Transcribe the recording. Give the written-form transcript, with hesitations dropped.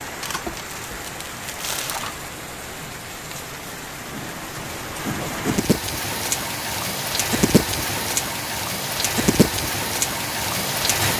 (no speech)